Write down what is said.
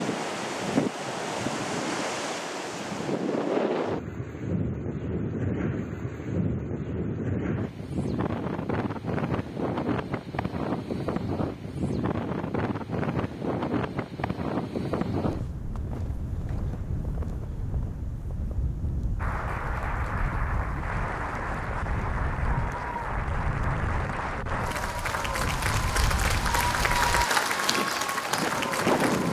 (no speech)